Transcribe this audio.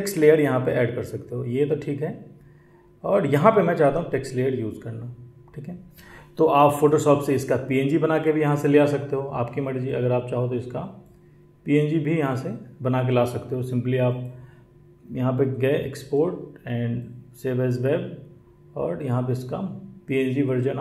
Text layer यहाँ पे add कर सकते हो, ये तो ठीक है। और यहाँ पे मैं चाहता हूँ टेक्स्ट लेयर यूज़ करना, ठीक है। तो आप फोटोशॉप से इसका PNG बना के भी यहाँ से ले आ सकते हो, आपकी मर्जी। अगर आप चाहो तो इसका PNG भी यहाँ से बना के ला सकते हो। सिंपली आप यहाँ पे गए export and save as web, और यहाँ पे इसका PNG वर्जन